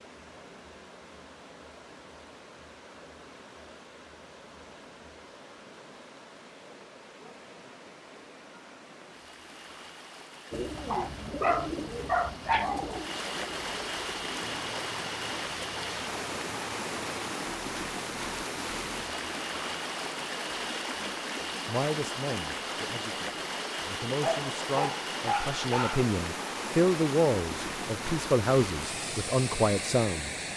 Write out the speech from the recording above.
Mildest men were educated, with emotion, strife, and passion and opinion, filled the walls of peaceful houses with unquiet sound.